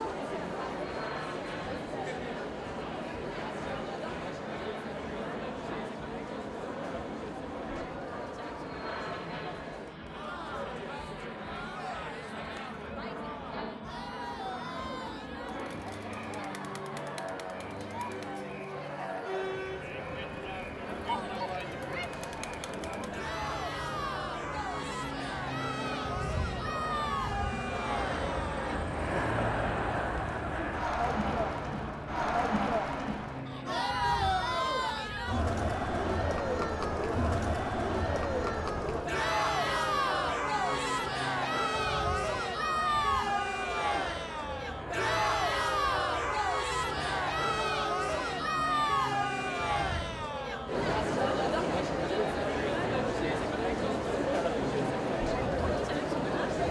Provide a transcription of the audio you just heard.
(no speech)